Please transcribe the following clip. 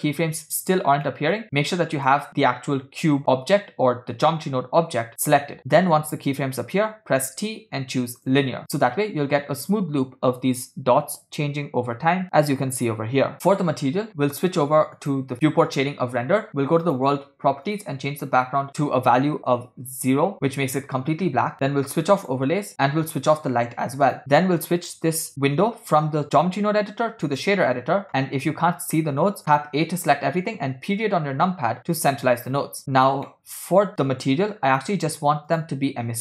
keyframes still aren't appearing, make sure that you have the actual cube object or the geometry node object selected. Then once the keyframes appear, press T and choose linear. So that way you'll get a smooth loop of these dots changing over time, as you can see over here. For the material, we'll switch over to the viewport shading of render. We'll go to the world properties and change the background to a value of 0, which makes it completely black. Then we'll switch off overlays and we'll switch off the light as well. Then we'll switch this window from the geometry node editor to the shader editor. And if you can't see the nodes, tap A to select everything and period on your numpad to centralize the nodes. Now for the material, I actually just want them to be emissive.